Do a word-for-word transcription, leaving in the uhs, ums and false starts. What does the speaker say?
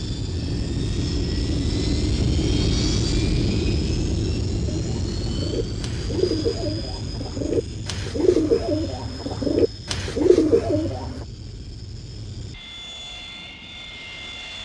(no speech)